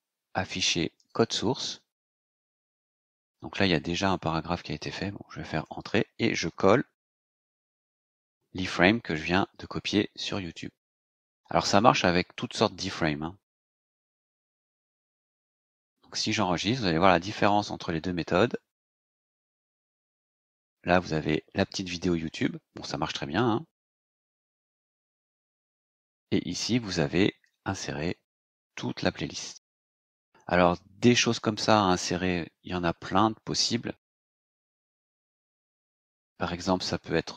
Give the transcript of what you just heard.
afficher code source. Donc là, il y a déjà un paragraphe qui a été fait. Bon, je vais faire entrer et je colle l'iframe que je viens de copier sur YouTube. Alors ça marche avec toutes sortes d'iframes, hein. Donc si j'enregistre, vous allez voir la différence entre les deux méthodes. Là, vous avez la petite vidéo YouTube. Bon, ça marche très bien, hein. Et ici, vous avez inséré toute la playlist. Alors, des choses comme ça à insérer, il y en a plein de possibles. Par exemple, ça peut être